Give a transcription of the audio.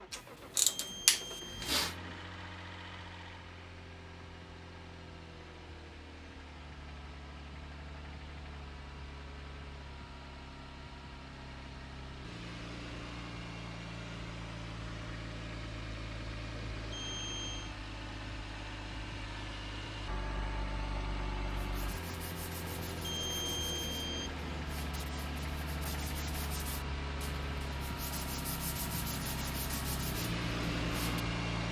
(no speech)